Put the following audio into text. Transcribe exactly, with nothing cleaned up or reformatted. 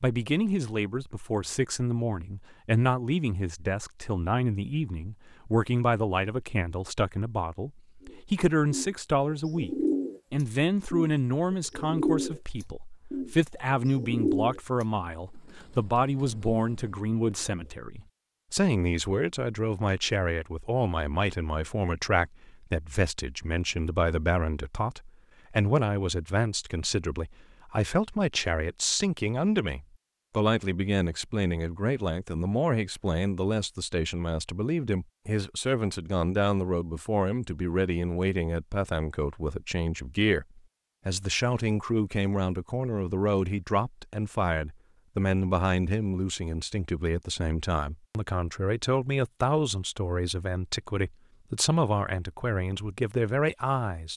By beginning his labors before six in the morning, and not leaving his desk till nine in the evening, working by the light of a candle stuck in a bottle, he could earn six dollars a week. And then, through an enormous concourse of people, Fifth Avenue being blocked for a mile, the body was borne to Greenwood Cemetery. Saying these words, I drove my chariot with all my might in my former track, that vestige mentioned by the Baron de Tott, and when I was advanced considerably, I felt my chariot sinking under me. Golightly began explaining at great length, and the more he explained, the less the station-master believed him. His servants had gone down the road before him to be ready and waiting at Pathancote with a change of gear. As the shouting crew came round a corner of the road, he dropped and fired, the men behind him loosing instinctively at the same time. On the contrary, told me a thousand stories of antiquity that some of our antiquarians would give their very eyes